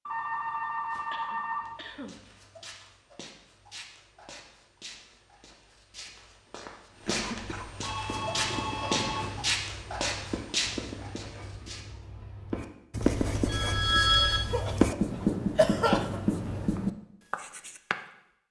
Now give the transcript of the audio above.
(no speech)